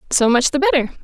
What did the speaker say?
So much the better.